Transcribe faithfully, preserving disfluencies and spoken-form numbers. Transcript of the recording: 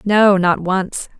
No, not once.